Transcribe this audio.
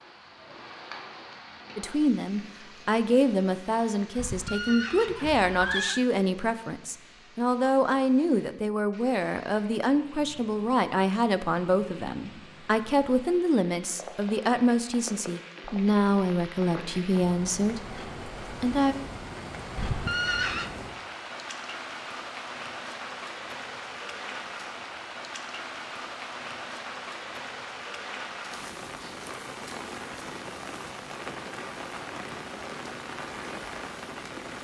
Between them, I gave them 1,000 kisses, taking good care not to shew any preference, although I knew that they were aware of the unquestionable right I had upon both of them. I kept within the limits of the utmost decency. "Now I recollect you," he answered, "and I've..."